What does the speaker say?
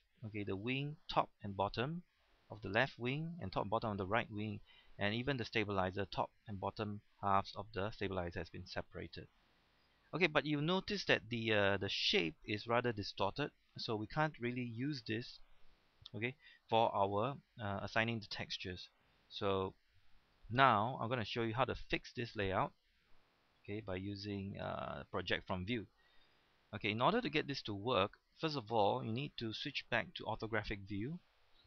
Okay, the wing top and bottom of the left wing and top and bottom of the right wing, and even the stabilizer top and bottom halves of the stabilizer has been separated. Okay, but you notice that the shape is rather distorted, so we can't really use this, okay, for our assigning the textures. So now I'm going to show you how to fix this layout, okay, by using project from view. Okay, in order to get this to work, first of all you need to switch back to orthographic view,